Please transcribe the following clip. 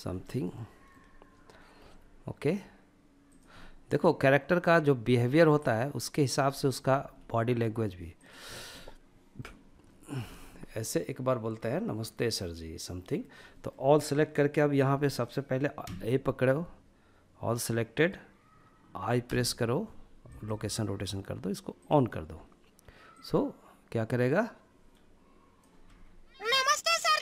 Something. Okay, देखो character का जो बिहेवियर होता है उसके हिसाब से उसका बॉडी लैंग्वेज भी। ऐसे एक बार बोलते हैं नमस्ते सर जी समथिंग, तो ऑल सेलेक्ट करके अब यहाँ पे सबसे पहले ए पकड़ो, ऑल सेलेक्टेड, आई प्रेस करो, लोकेशन रोटेशन कर दो, इसको ऑन कर दो। सो क्या करेगा,